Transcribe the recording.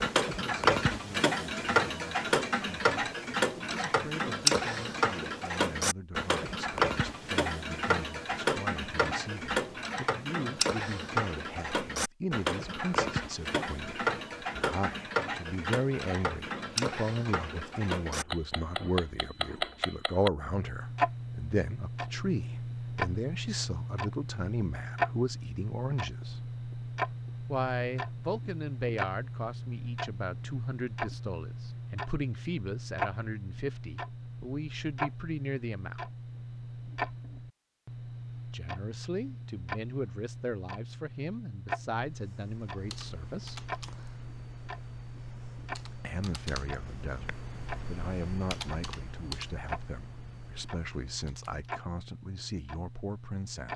Any of these princes, said the queen. I should be very angry if you fall in love with anyone who is not worthy of you. She looked all around her, and then up the tree, and there she saw a little tiny man who was eating oranges. Why, Vulcan and Bayard cost me each about 200 pistoles, and putting Phoebus at 150, we should be pretty near the amount. Generously to men who had risked their lives for him, and besides had done him a great service? I am the fairy of the desert, but I am not likely to wish to help them, especially since I constantly see your poor princess